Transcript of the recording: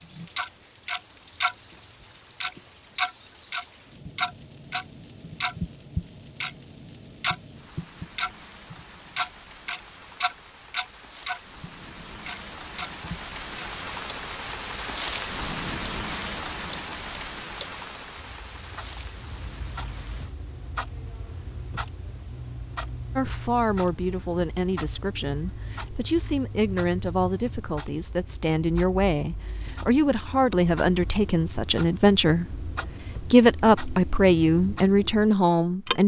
Are far more beautiful than any description, but you seem ignorant of all the difficulties that stand in your way, or you would hardly have undertaken such an adventure. Give it up, I pray you, and return home, and